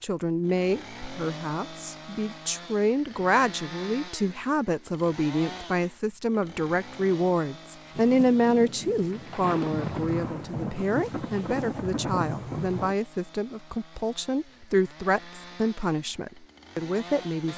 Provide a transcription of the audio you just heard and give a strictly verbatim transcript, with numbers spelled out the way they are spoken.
Children may, perhaps, be trained gradually to habits of obedience by a system of direct rewards, and in a manner, too, far more agreeable to the parent and better for the child than by a system of compulsion through threats and punishment. And with it may be